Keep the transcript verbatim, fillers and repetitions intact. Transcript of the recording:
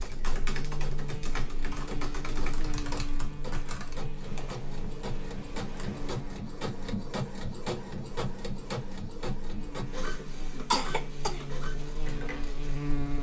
(no speech)